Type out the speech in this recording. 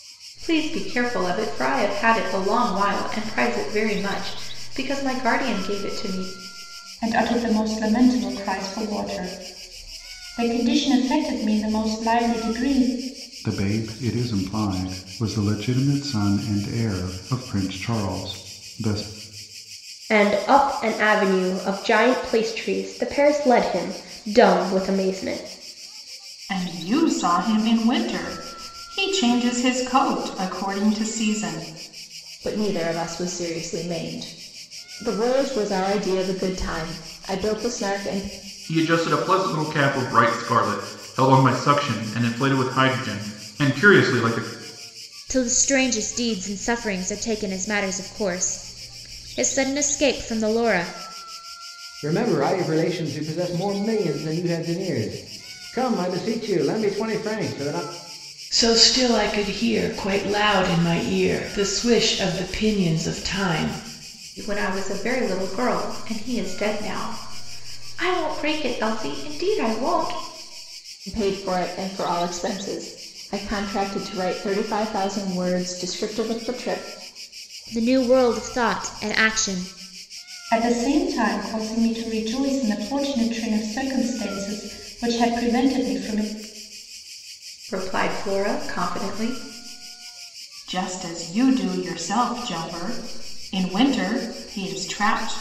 Please be careful of it, for I have had it a long while, and prize it very much, because my guardian gave it to me," and uttered the most lamentable cries for water. "Their condition affected me in the most lively degree." The babe, it is implied, was the legitimate son and heir of Prince Charles. And up an avenue of giant place trees the Paris led him, dumb with amazement. "And you saw him in winter. He changes his coat according to season." But neither of us was seriously maimed. The voyage was our idea of a good time. I built the Snark and... He adjusted a pleasant little cap of bright scarlet, held on by suction and inflated with hydrogen, and curiously like the... Till the strangest deeds and sufferings are taken as matters of course. His sudden escape from the Laura. "Remember, I have relations who possess more millions than you have deniers. Come, I beseech you, lend me 20 francs so that I..." So still I could hear, quite loud in my ear, the swish of the pinions of time. "When I was a very little girl, and he is dead now." "I won't break it, Elsie, indeed I won't." I paid for it, and for all expenses. I contracted to write 35,000 words descriptive of the trip. The new world of thought and action. At the same time causing me to rejoice in the fortunate train of circumstances which had prevented me from it, replied Flora confidently. "Just as you do yourself, Gilbert. In winter, he is trapped